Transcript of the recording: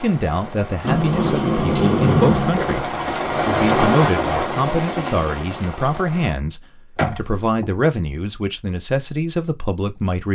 can doubt that the happiness of the people in both countries will be promoted by competent authorities in the proper hands to provide the revenues which the necessities of the public might require.